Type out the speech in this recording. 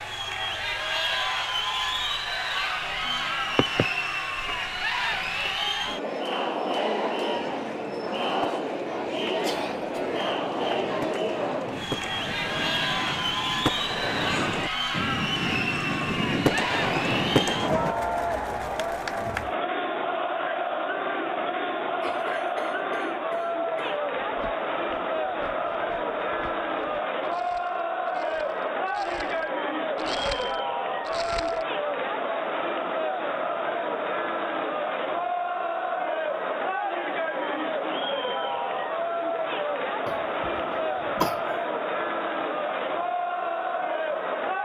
(no speech)